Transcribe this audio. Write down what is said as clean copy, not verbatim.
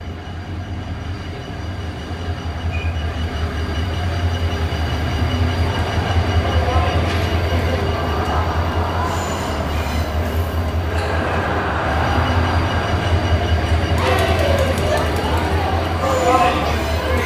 (no speech)